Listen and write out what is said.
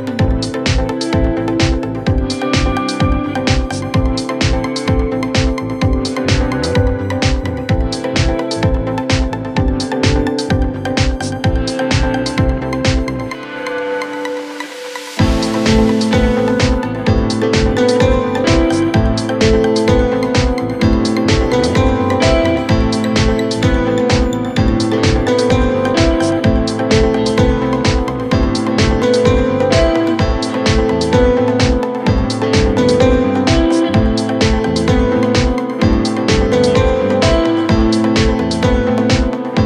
(no speech)